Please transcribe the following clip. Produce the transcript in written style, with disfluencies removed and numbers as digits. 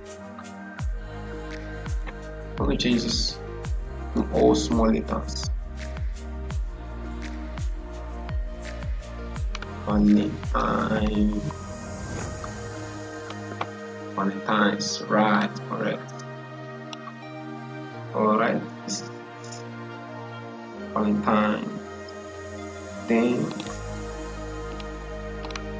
I'm going to change this to all small letters. Valentine's, right, correct. Alright, this is Valentine. Then